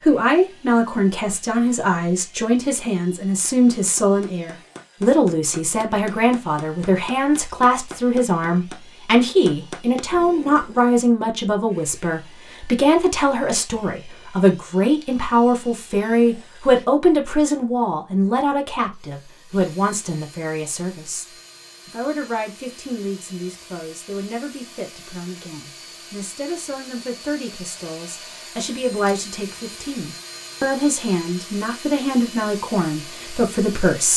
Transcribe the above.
Who I, Malicorn, cast down his eyes, joined his hands, and assumed his sullen air. Little Lucy sat by her grandfather with her hands clasped through his arm, and he, in a tone not rising much above a whisper, began to tell her a story of a great and powerful fairy who had opened a prison wall and let out a captive who had once done the fairy a service. If I were to ride 15 leagues in these clothes, they would never be fit to put on again, and instead of selling them for 30 pistoles, I should be obliged to take 15. Put on his hand, not for the hand of Malicorn, but for the purse.